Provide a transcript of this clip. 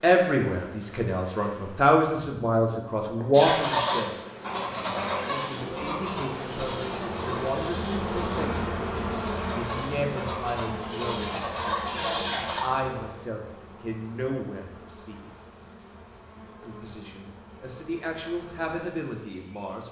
Everywhere these canals run for thousands of miles across waterless deserts, thanks to the irrigation service the water simply penetrates with never tiring flowing. I myself can nowhere proceed to position as to the actual habitability of Mars